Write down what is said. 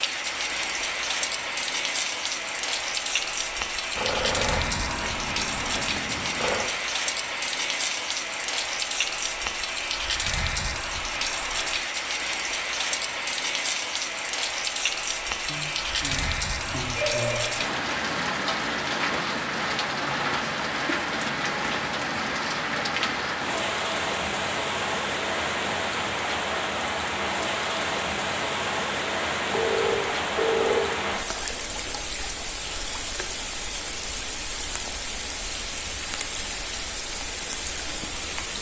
(no speech)